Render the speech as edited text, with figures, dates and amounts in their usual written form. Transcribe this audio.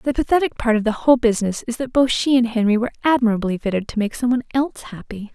The pathetic part of the whole business is that both she and Henry were admirably fitted to make someone else happy.